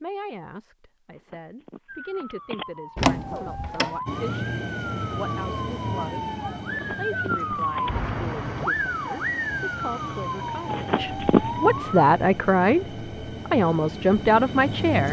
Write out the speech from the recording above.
"May I ask," I said, beginning to think that his friend smelt somewhat fishy, "what else this was?" "Lazy," replied Billy the Cucumber. "It's called Clover Cottage." "What's that?" I cried. I almost jumped out of my chair.